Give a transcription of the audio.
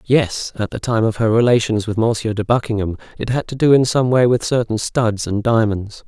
Yes, at the time of her relations with Monsieur de Buckingham, it had to do in some way with certain studs and diamonds.